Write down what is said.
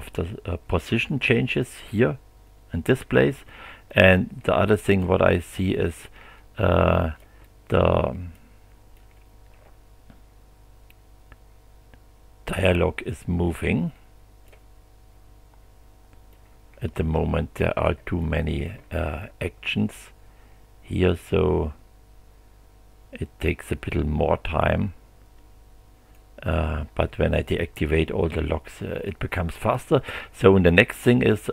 the position changes here in this place. And the other thing what I see is the dialog is moving. At the moment there are too many actions here, so it takes a little more time. But when I deactivate all the locks, it becomes faster. So the next thing is